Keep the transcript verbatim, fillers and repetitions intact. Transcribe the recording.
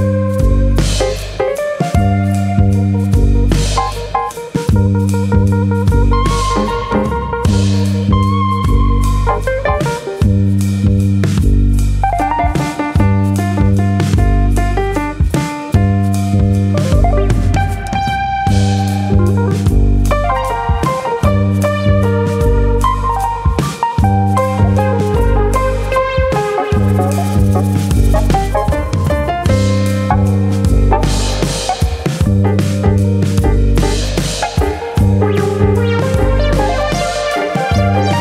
(no speech)